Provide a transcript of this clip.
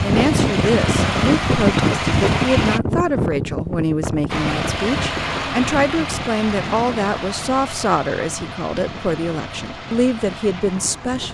In answer to this, Luke protested that he had not thought of Rachel when he was making that speech, and tried to explain that all that was soft solder, as he called it, for the election. He believed that he had been special